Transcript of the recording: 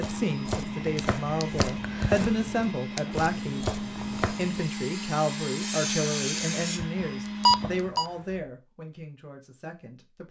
Scenes since the days of Marlborough had been assembled at Blackheath. Infantry, cavalry, artillery, and engineers, they were all there when King George II, the